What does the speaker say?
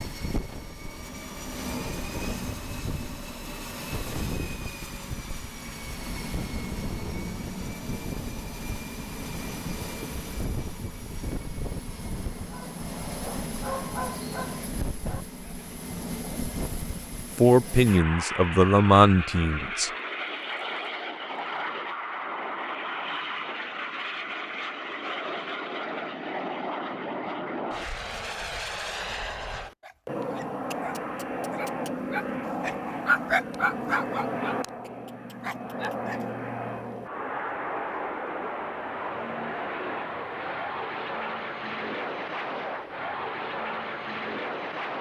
Four pinions of the Lamantines.